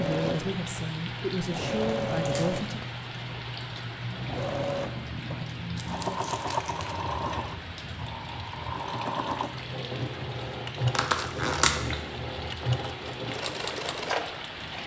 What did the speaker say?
As we have seen, it was assured by devotion to